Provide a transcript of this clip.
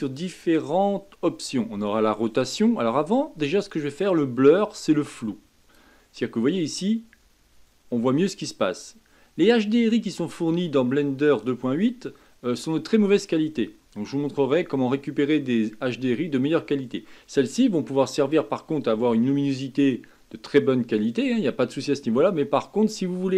sur différentes options. On aura la rotation. Alors avant, déjà ce que je vais faire, le blur, c'est le flou. C'est-à-dire que vous voyez ici, on voit mieux ce qui se passe. Les HDRI qui sont fournis dans Blender 2.8 sont de très mauvaise qualité. Donc je vous montrerai comment récupérer des HDRI de meilleure qualité. Celles-ci vont pouvoir servir par contre à avoir une luminosité de très bonne qualité, il n'y a pas de souci à ce niveau-là, mais par contre si vous voulez